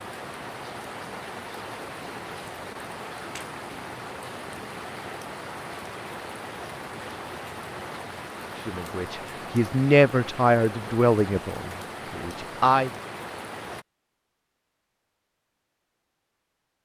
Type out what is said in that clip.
Which he is never tired of dwelling upon, which I